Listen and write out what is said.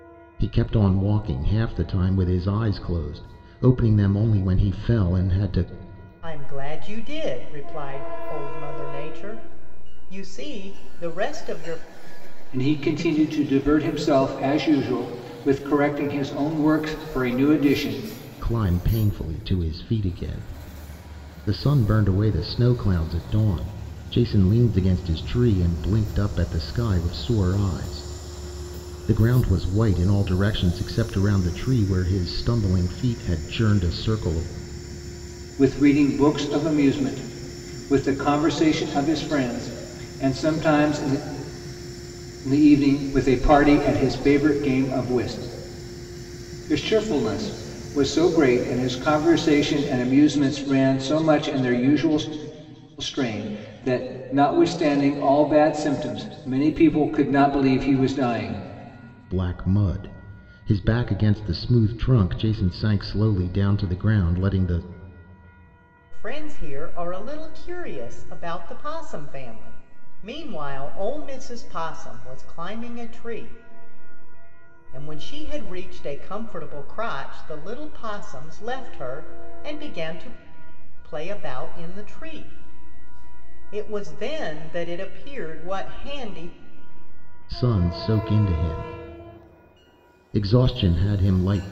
He kept on walking, half the time with his eyes closed, opening them only when he fell and had to... "I'm glad you did," replied Old Mother Nature. "You see, the rest of your..." And he continued to divert himself, as usual, with correcting his own works for a new edition. Climbed painfully to his feet again. The sun burned away the snow clouds at dawn. Jason leaned against his tree and blinked up at the sky with sore eyes. The ground was white in all directions except around the tree where his stumbling feet had churned a circle of... With reading books of amusement, with the conversation of his friends, and sometimes in the evening with a party at his favorite game of whist. His cheerfulness was so great, and his conversation and amusements ran so much in their usual strain, that, notwithstanding all bad symptoms, many people could not believe he was dying. Black mud. His back against the smooth trunk, Jason sank slowly down to the ground, letting the... Friends here are a little curious about the possum family. Meanwhile, old Mrs. Possum was climbing a tree, and when she had reached a comfortable crotch, the little possums left her and began to play about in the tree. It was then that it appeared what handy sun soak into him. Exhaustion had him light